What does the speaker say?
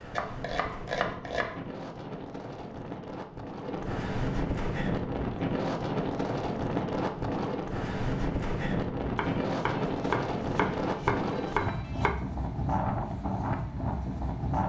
(no speech)